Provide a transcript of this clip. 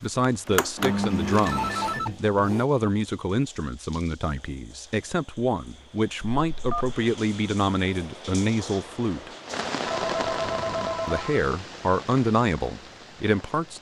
Besides the sticks and the drums, there are no other musical instruments among the Taipis, except one, which might appropriately be denominated a nasal flute. The hair are undeniable. It imparts